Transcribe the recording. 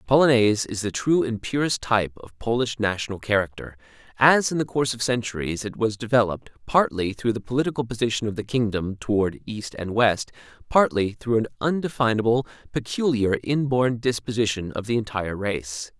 Polonaise is the true and purest type of Polish national character, as in the course of centuries it was developed partly through the political position of the kingdom toward East and West, partly through an undefinable, peculiar inborn disposition of the entire race.